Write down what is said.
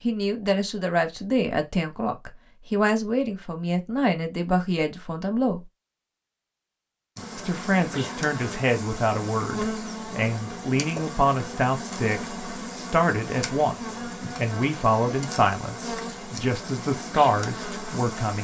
He knew that I should arrive today at 10 o'clock. He was waiting for me at 9 at the Barrière de Fontainebleau. Mr. Francis turned his head without a word, and, leaning upon a stout stick, started at once, and we followed in silence, just as the stars were coming